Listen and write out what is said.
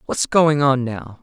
What's going on now?